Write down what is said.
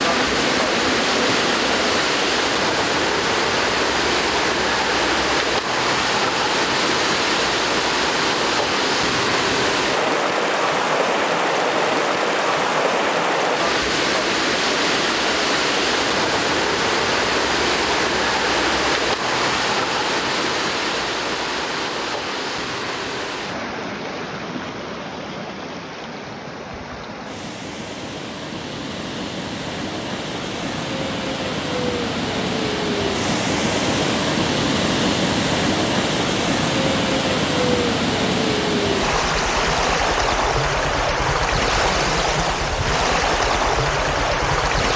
(no speech)